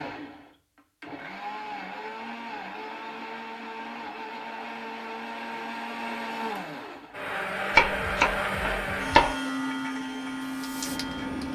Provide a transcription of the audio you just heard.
(no speech)